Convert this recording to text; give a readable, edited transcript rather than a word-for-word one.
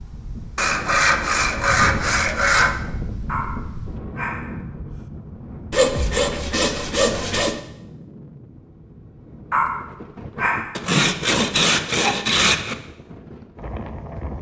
(no speech)